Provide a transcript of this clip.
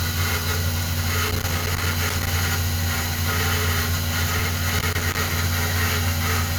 (no speech)